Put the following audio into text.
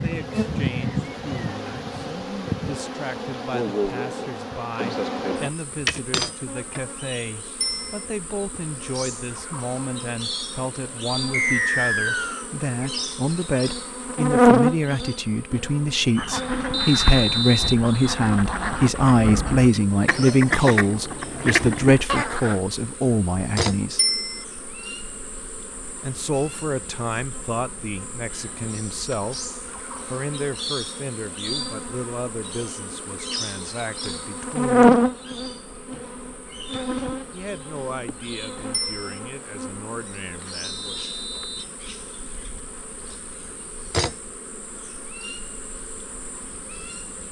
They exchanged cool words, distracted by the passers-by and the visitors to the cafe. But they both enjoyed this moment and felt at one with each other. There, on the bed, in the familiar attitude between the sheets, his head resting on his hand, his eyes blazing like living coals, was the dreadful cause of all my agonies. And so for a time thought the Mexican himself, for in their first interview but little other business was transacted between them. He had no idea of enduring it as an ordinary man would.